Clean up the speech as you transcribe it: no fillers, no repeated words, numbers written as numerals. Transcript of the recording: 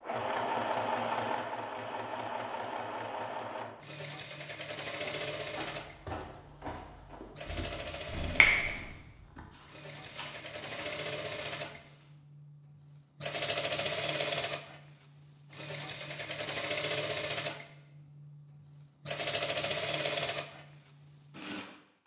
(no speech)